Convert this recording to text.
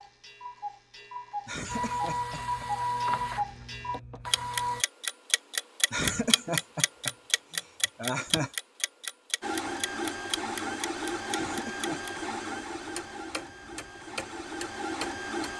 (no speech)